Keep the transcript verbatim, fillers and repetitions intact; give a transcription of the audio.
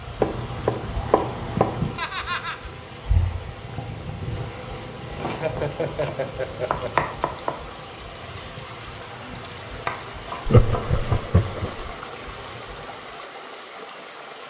(no speech)